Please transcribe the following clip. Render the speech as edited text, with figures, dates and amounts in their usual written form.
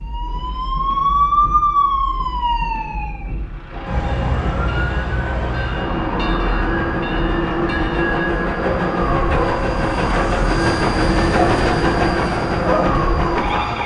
(no speech)